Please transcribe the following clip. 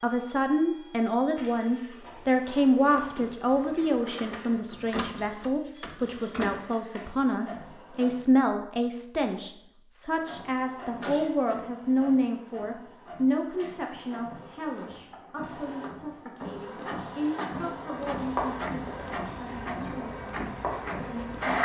Of a sudden, and all at once, there came wafted over the ocean from the strange vessel, which was now close upon us, a smell, a stench, such as the whole world has no name for, no conception of, hellish, utterly suffocating, insufferable, inconceivable,